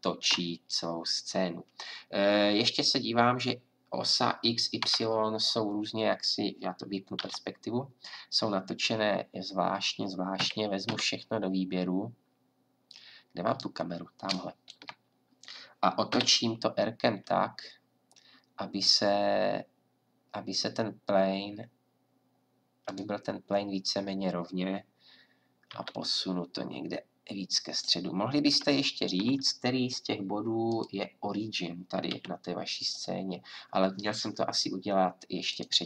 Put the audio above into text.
točí celou scénu. Ještě se dívám, že osa X, Y jsou různě, já to vypnu perspektivu, jsou natočené zvláštně, vezmu všechno do výběru. Kde mám tu kameru? Tamhle. A otočím to R-kem tak, aby byl ten plane víceméně rovně a posunu to někde víc ke středu. Mohli byste ještě říct, který z těch bodů je origin tady na té vaší scéně, ale měl jsem to asi udělat ještě předtím.